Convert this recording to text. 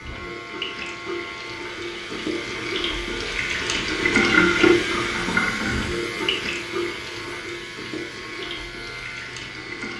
(no speech)